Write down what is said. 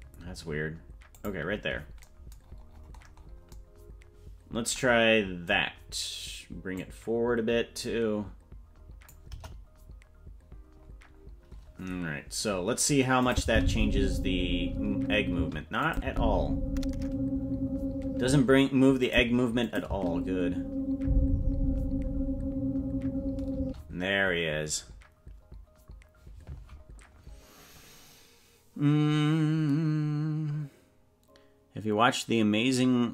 That's weird. Okay, right there. Let's try that. Bring it forward a bit, too. Alright, so let's see how much that changes the egg movement. Not at all. Doesn't move the egg movement at all. Good. And there he is. Have you watched The Amazing